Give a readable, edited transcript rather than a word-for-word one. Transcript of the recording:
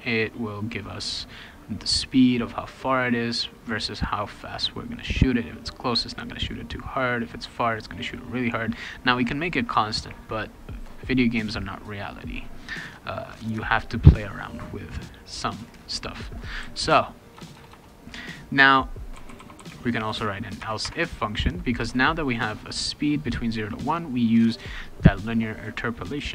it will give us the speed of how far it is versus how fast we're going to shoot it. If it's close, it's not going to shoot it too hard. If it's far, it's going to shoot it really hard. Now we can make it constant, but video games are not reality. You have to play around with some stuff. So now we can also write an else if function, because now that we have a speed between 0 to 1, we use that linear interpolation